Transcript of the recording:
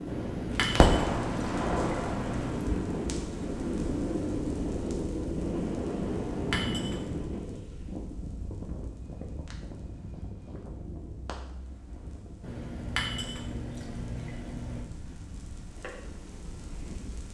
(no speech)